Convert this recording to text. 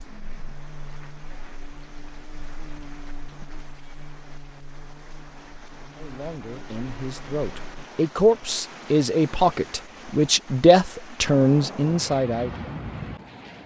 No longer in his throat. A corpse is a pocket which death turns inside out.